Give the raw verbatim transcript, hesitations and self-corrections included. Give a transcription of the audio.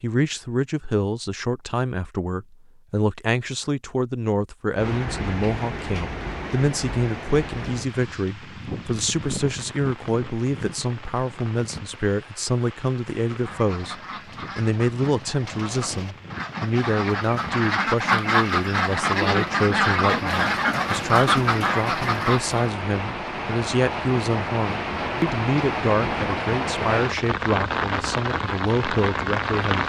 He reached the ridge of hills a short time afterward, and looked anxiously toward the north for evidence of the Mohawk camp. The Mincy gained a quick and easy victory, for the superstitious Iroquois believed that some powerful medicine spirit had suddenly come to the aid of their foes, and they made little attempt to resist them. They knew that it would not do to question a war leader unless the latter chose to enlighten him. His tribesmen were dropping on both sides of him, but as yet he was unharmed. He to meet at dark at a great spire-shaped rock on the summit of a low hill directly ahead of